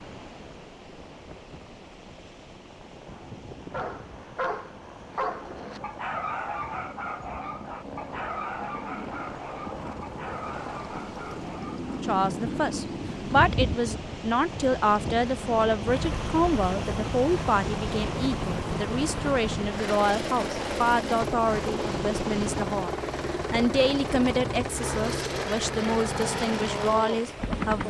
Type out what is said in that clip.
Charles I. But it was not till after the fall of Richard Cromwell that the whole party became eager for the restoration of the royal house, part the authority of Westminster Hall, and daily committed excesses which the most distinguished royalists have